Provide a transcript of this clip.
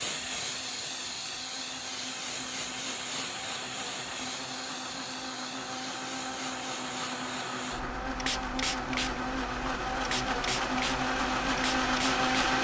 (no speech)